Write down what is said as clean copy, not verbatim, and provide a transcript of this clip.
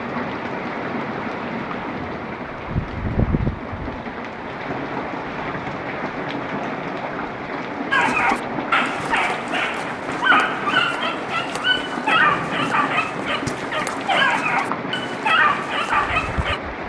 (no speech)